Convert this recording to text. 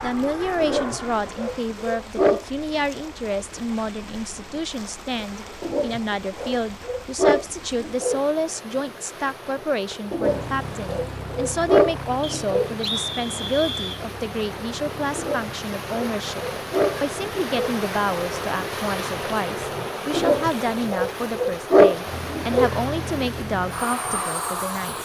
The ameliorations wrought in favor of the pecuniary interests in modern institutions tend, in another field, to substitute the soulless joint stock corporation for the captain, and so they make also for the dispensability of the great leisure class function of ownership. By simply getting the bowels to act once or twice, we shall have done enough for the first day, and have only to make the dog comfortable for the night.